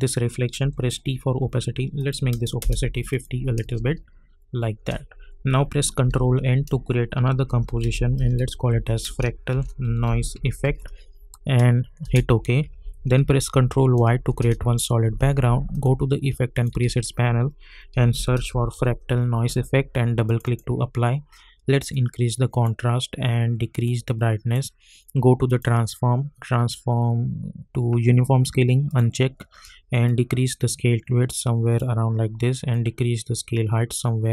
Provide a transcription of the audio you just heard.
this reflection, press T for opacity. Let's make this opacity 50 a little bit like that. Now press Ctrl N to create another composition, and let's call it as fractal noise effect, and hit OK. Then press Ctrl Y to create one solid background. Go to the effect and presets panel and search for fractal noise effect and double click to apply. Let's increase the contrast and decrease the brightness. Go to the transform to uniform scaling, uncheck, and decrease the scale width somewhere around like this, and decrease the scale height somewhere